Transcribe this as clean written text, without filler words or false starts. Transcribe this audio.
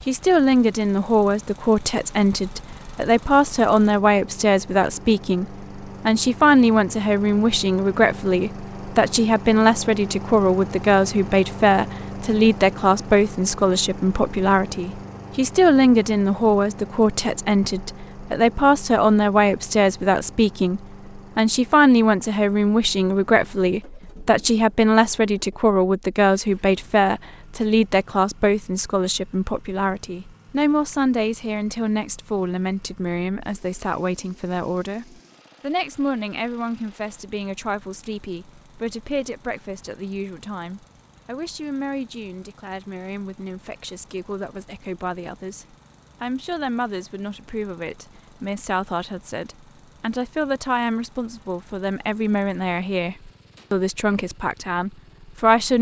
She still lingered in the hall as the quartet entered, but they passed her on their way upstairs without speaking, and she finally went to her room wishing, regretfully, that she had been less ready to quarrel with the girls who bade fair to lead their class both in scholarship and popularity. She still lingered in the hall as the quartet entered, but they passed her on their way upstairs without speaking, and she finally went to her room wishing, regretfully, that she had been less ready to quarrel with the girls who bade fair to lead their class both in scholarship and popularity. "No more Sundays here until next fall," lamented Miriam as they sat waiting for their order. The next morning everyone confessed to being a trifle sleepy, but appeared at breakfast at the usual time. "I wish you a merry June," declared Miriam with an infectious giggle that was echoed by the others. "I am sure their mothers would not approve of it," Miss Southard had said, "and I feel that I am responsible for them every moment they are here, till this trunk is packed, Anne, for I shall